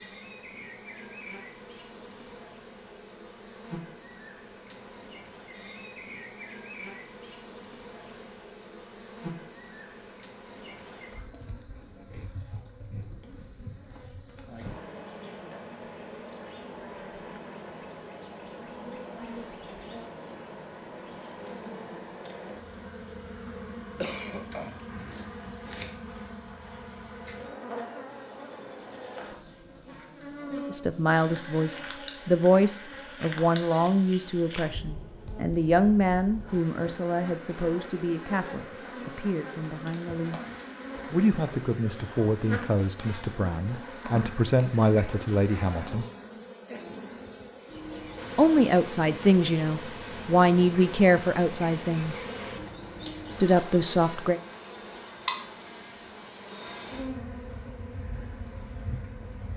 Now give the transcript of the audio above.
The mildest voice, the voice of one long used to oppression, and the young man whom Ursula had supposed to be a Catholic appeared from behind the loom. Will you have the goodness to forward the enclosed to Mr. Brand, and to present my letter to Lady Hamilton? Only outside things, you know. Why need we care for outside things? Stood up those soft grey.